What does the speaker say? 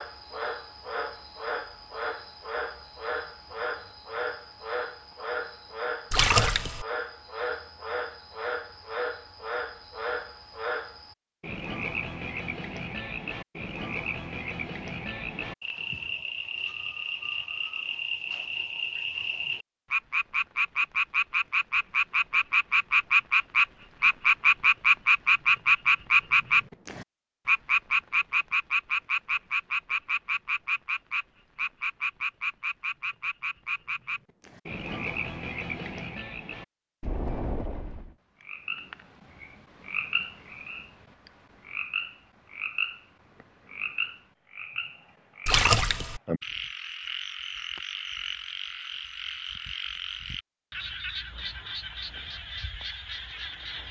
(no speech)